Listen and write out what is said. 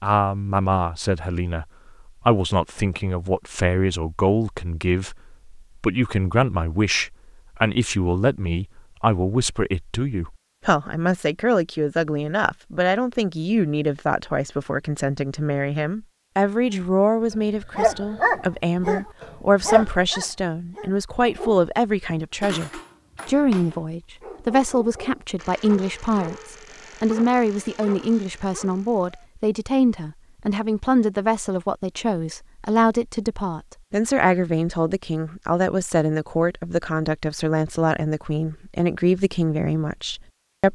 "Ah, mamma," said Helena, "I was not thinking of what fairies or gold can give, but you can grant my wish, and if you will let me, I will whisper it to you." Well, I must say Curlicue is ugly enough, but I don't think you need have thought twice before consenting to marry him. Every drawer was made of crystal, of amber, or of some precious stone, and was quite full of every kind of treasure. During the voyage, the vessel was captured by English pirates, and as Mary was the only English person on board, they detained her, and having plundered the vessel of what they chose, allowed it to depart. Then Sir Agravaine told the king all that was said in the court of the conduct of Sir Launcelot and the queen, and it grieved the king very much.